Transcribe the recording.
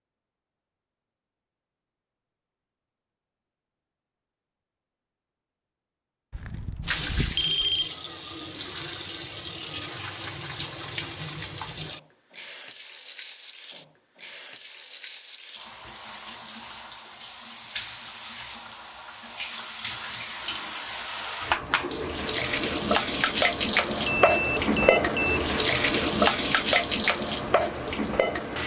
(no speech)